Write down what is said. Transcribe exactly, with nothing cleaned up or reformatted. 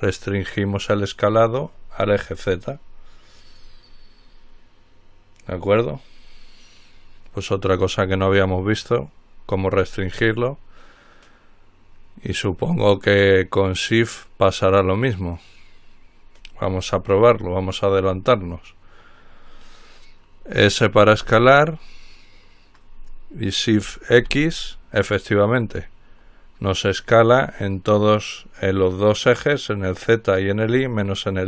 restringimos el escalado al eje Z. ¿De acuerdo? Pues otra cosa que no habíamos visto, cómo restringirlo. Y supongo que con Shift pasará lo mismo. Vamos a probarlo, vamos a adelantarnos. S para escalar y Shift X, efectivamente, nos escala en todos en los dos ejes, en el Z y en el Y, menos en el